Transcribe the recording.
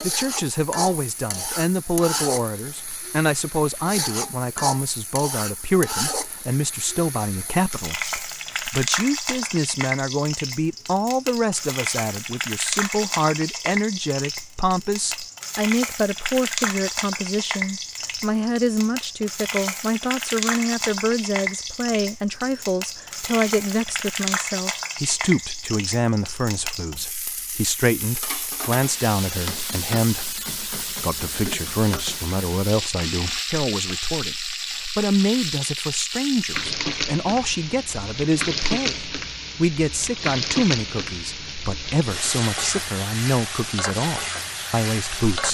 The churches have always done it, and the political orators, and I suppose I do it when I call Mrs. Bogart a Puritan and Mr. Stowbody a capitalist. But you businessmen are going to beat all the rest of us at it with your simple-hearted, energetic, pompous... I make but a poor figure at composition. My head is much too fickle. My thoughts are running after birds' eggs, play, and trifles, till I get vexed with myself. He stooped to examine the furnace flues. He straightened, glanced down at her, and hemmed, "Got to fix your furnace, no matter what else I do." Carol was retorting, "But a maid does it for strangers, and all she gets out of it is the pay. We'd get sick on too many cookies, but ever so much sicker on no cookies at all." High-laced boots,